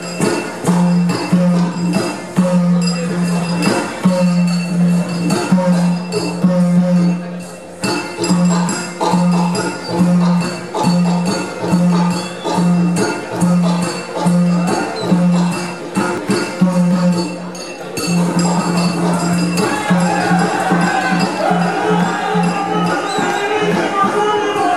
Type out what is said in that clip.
(no speech)